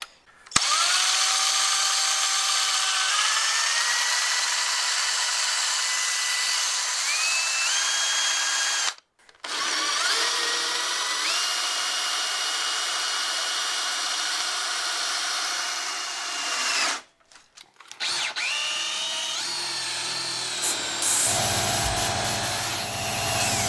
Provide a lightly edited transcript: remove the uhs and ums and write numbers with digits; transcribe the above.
(no speech)